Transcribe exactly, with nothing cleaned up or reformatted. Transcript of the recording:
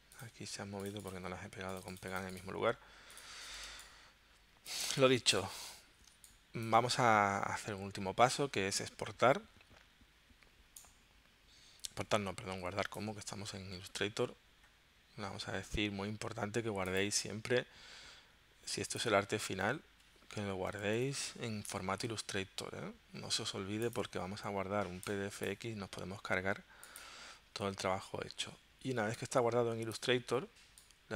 Aquí se han movido porque no las he pegado con pegar en el mismo lugar. Lo dicho, vamos a hacer un último paso, que es exportar. Exportar no, perdón, guardar como, que estamos en Illustrator. Vamos a decir, muy importante que guardéis siempre, si esto es el arte final, que lo guardéis en formato Illustrator, ¿eh? No se os olvide, porque vamos a guardar un P D F X y nos podemos cargar todo el trabajo hecho. Y una vez que está guardado en Illustrator,